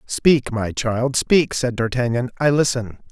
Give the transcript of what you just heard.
"Speak, my child, speak," said D'Artagnan. "I listen."